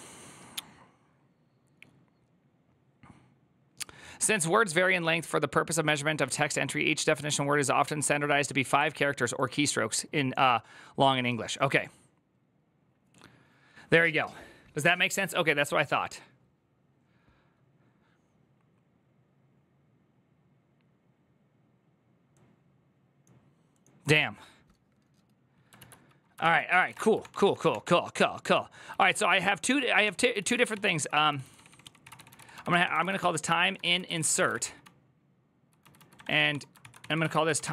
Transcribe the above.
Since words vary in length for the purpose of measurement of text entry, each definition word is often standardized to be 5 characters or keystrokes in long in English. Okay. There you go. Does that make sense? Okay, that's what I thought. Damn. All right, cool. All right, so I have two different things. I'm gonna call this time in insert, and I'm gonna call this time